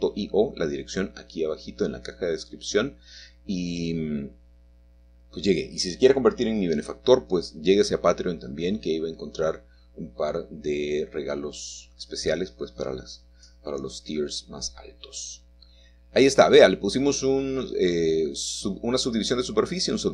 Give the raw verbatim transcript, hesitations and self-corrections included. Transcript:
punto i o, la dirección aquí abajito en la caja de descripción, y pues llegue. Y si se quiere convertir en mi benefactor, pues lléguese a Patreon también, que ahí va a encontrar un par de regalos especiales pues para, las, para los tiers más altos. Ahí está, vea, le pusimos un, eh, sub, una subdivisión de superficie, un